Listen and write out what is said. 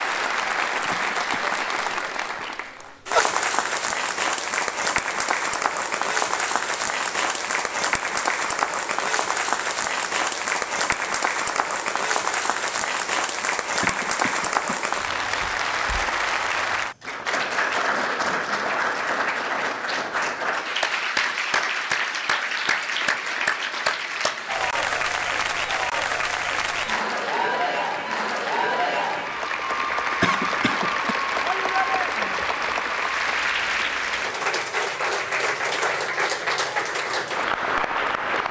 (no speech)